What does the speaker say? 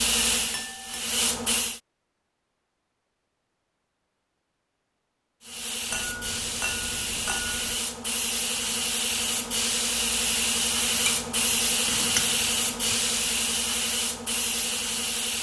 (no speech)